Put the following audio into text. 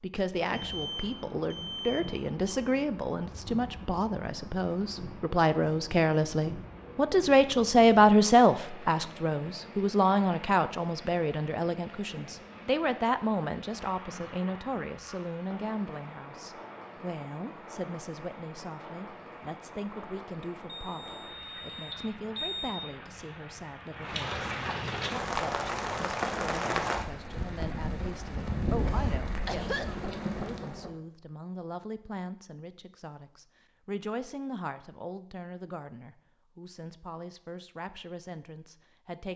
because the actual people are dirty and disagreeable, and it's too much bother, I suppose," replied Rose carelessly. "What does Rachel say about herself?" asked Rose, who was lying on a couch almost buried under elegant cushions. They were at that moment just opposite a notorious saloon and gambling house. "Well," said Mrs. Whitney softly, "let's think what we can do for Polly. It makes me feel very badly to see her sad little face." "What?" Mr. Ford asked the question, and then added hastily, "Oh, I know, yes." Clothed and soothed among the lovely plants and rich exotics, rejoicing the heart of old Turner the gardener, who, since Polly's first rapturous entrance, had taken